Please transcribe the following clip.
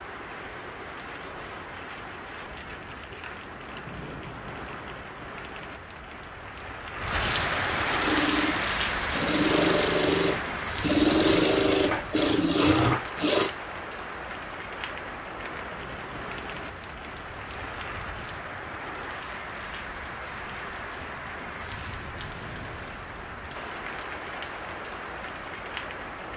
(no speech)